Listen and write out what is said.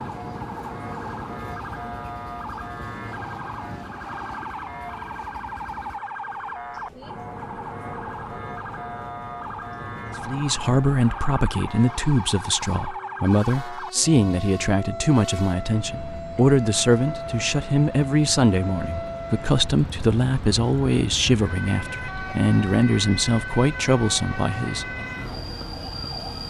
Fleas harbor and propagate in the tubes of the straw. My mother, seeing that he attracted too much of my attention, ordered the servant to shut him every Sunday morning. Accustomed to the lap is always shivering after it, and renders himself quite troublesome by his